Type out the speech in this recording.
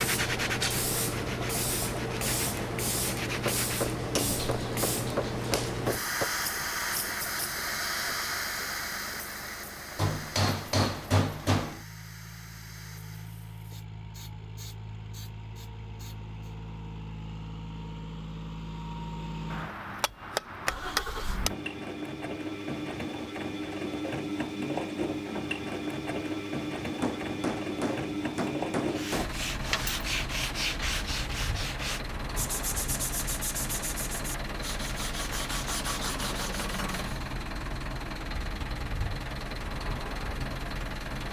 (no speech)